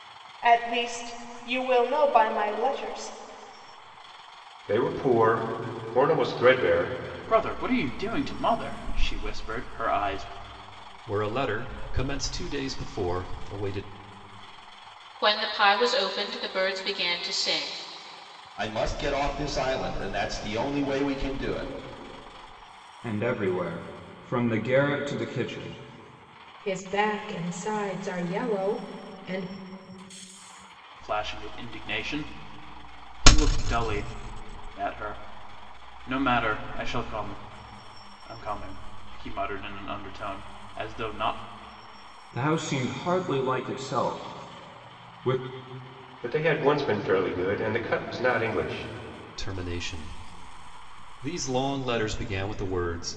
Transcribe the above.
At least, you will know by my letters. They were poor. Horna was threadbare. Brother, what are you doing to Mother? She whispered, her eyes. Where a letter, commenced 2 days before, awaited. When the pie was opened, the birds began to sing. I must get off this island, and that's the only way we can do it. And everywhere, from the garret to the kitchen. His back and sides are yellow, and... Flashing with indignation, he looked dully at her. No matter, I shall come. I'm coming, he muttered in an undertone, as though not... The house seemed hardly like itself. But they had once been fairly good, and the cut was not English. Termination. These long letters began with the words,